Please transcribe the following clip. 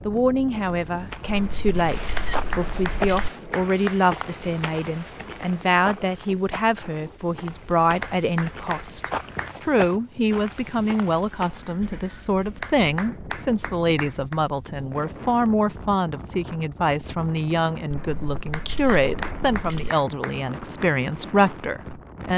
The warning, however, came too late, for Frithiof already loved the fair maiden, and vowed that he would have her for his bride at any cost. True, he was becoming well accustomed to this sort of thing, since the ladies of Muddleton were far more fond of seeking advice from the young and good-looking curate than from the elderly and experienced rector.